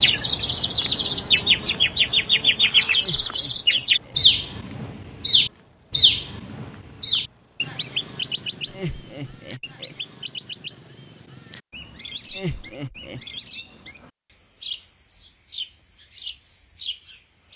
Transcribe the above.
(no speech)